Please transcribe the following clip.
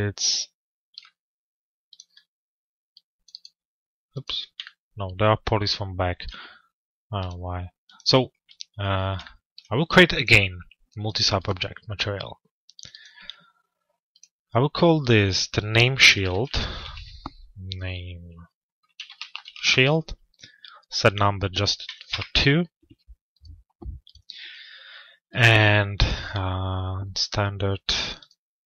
It's oops, no, there are police from back. I don't know why. So I will create again multi-sub object material. I will call this the name shield. Set number just for 2, and standard